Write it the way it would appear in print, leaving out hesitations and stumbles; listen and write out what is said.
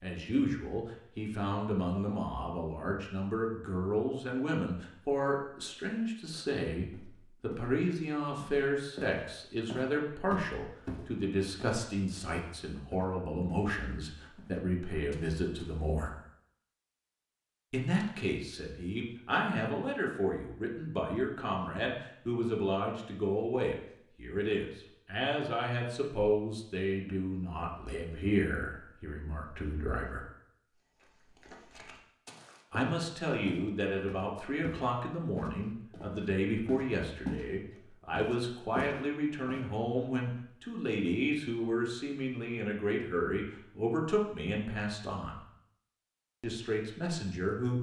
As usual, he found among the mob a large number of girls and women, for, strange to say, the Parisien fair sex is rather partial to the disgusting sights and horrible emotions that repay a visit to the morgue. "In that case," said he, "I have a letter for you, written by your comrade, who was obliged to go away. Here it is. As I had supposed, they do not live here," he remarked to the driver. "I must tell you that at about 3 o'clock in the morning of the day before yesterday, I was quietly returning home when 2 ladies, who were seemingly in a great hurry, overtook me and passed on. The magistrate's messenger, who